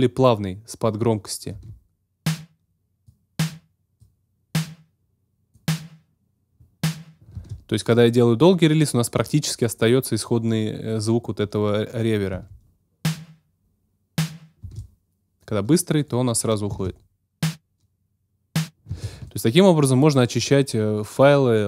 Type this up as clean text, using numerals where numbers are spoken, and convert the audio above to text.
или плавный спад громкости. То есть, когда я делаю долгий релиз, у нас практически остается исходный звук вот этого ревера. Когда быстрый, то у нас сразу уходит. То есть, таким образом можно очищать файлы